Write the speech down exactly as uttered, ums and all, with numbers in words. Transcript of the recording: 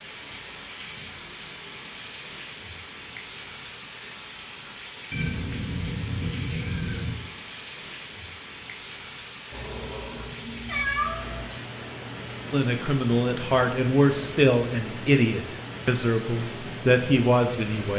A criminal at heart, and worse still, an idiot. Miserable that he was anyway.